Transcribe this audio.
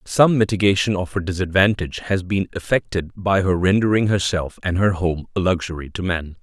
Some mitigation of her disadvantage has been effected by her rendering herself and her home a luxury to men.